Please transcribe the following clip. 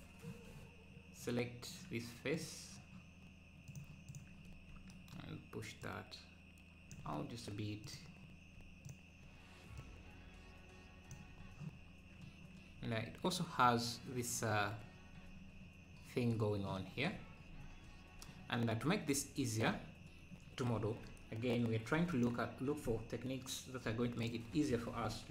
select this face. I'll push that out just a bit, and it also has this thing going on here. And to make this easier to model, again, we're trying to look for techniques that are going to make it easier for us